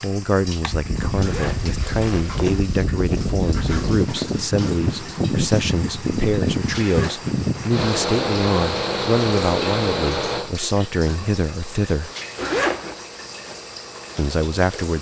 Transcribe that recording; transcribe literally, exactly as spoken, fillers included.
The whole garden was like a carnival, with tiny, gaily decorated forms and groups, assemblies, processions, pairs or trios, moving stately on, running about wildly, or sauntering hither or thither. As I was afterward